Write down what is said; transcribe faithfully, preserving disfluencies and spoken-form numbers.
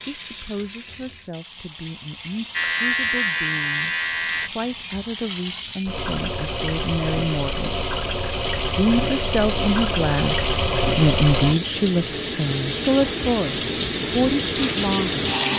She supposes herself to be an inscrutable being, quite out of the reach and ken of ordinary mortals. Seeing herself in her glass, and indeed she looks so, full of force, forty feet long,